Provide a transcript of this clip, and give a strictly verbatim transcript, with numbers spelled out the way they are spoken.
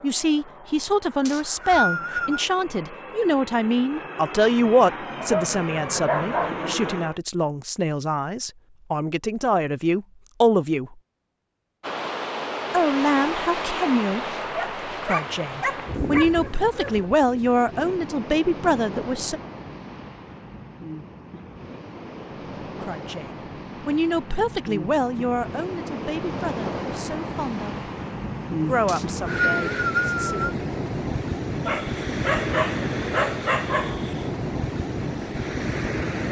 You see, he's sort of under a spell, enchanted, you know what I mean. I'll tell you what, said the Semi-Ant suddenly, shooting out its long snail's eyes. I'm getting tired of you, all of you. Oh, Lamb, how can you? Cried Jane, when you know perfectly well you're our own little baby brother that was so... cried Jane, when you know perfectly well you're our own little baby brother that we're so fond of. Grow up someday, said Cyril.